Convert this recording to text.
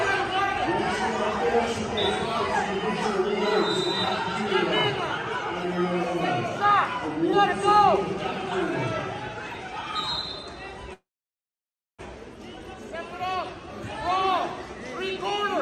(no speech)